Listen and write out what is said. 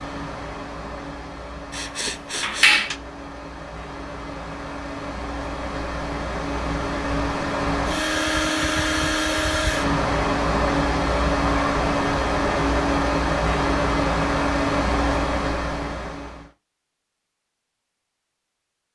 (no speech)